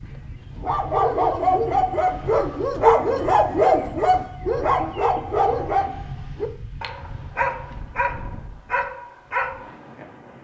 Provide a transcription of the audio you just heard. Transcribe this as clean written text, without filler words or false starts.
Okay.